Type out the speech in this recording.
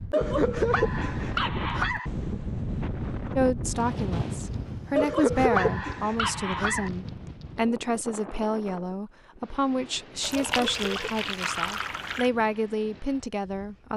Showed stockingless. Her neck was bare, almost to the bosom, and the tresses of pale yellow, upon which she especially prided herself, lay raggedly pinned together on